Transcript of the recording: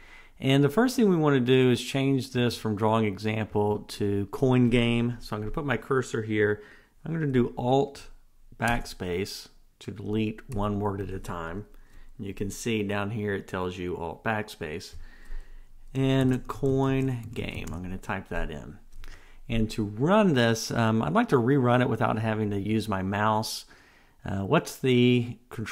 And the first thing we want to do is change this from drawing example to coin game. So I'm going to put my cursor here. I'm going to do Alt backspace to delete one word at a time. And you can see down here it tells you Alt backspace. And coin game, I'm going to type that in. And to run this, I'd like to rerun it without having to use my mouse. What's the control